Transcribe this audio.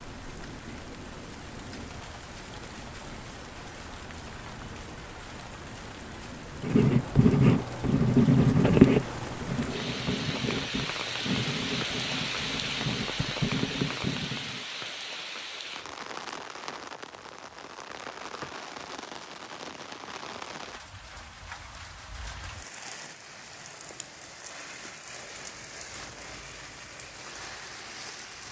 (no speech)